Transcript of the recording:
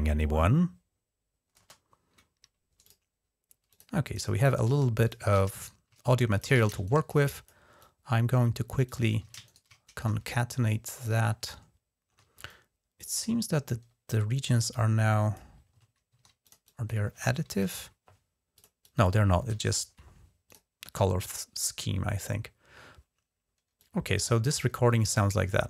anyone. Okay, so we have a little bit of audio material to work with. I'm going to quickly concatenate that. It seems that the regions are now, are they additive? No, they're not. It's just a color scheme, I think. Okay, so this recording sounds like that.